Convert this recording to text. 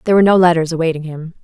There were no letters awaiting him.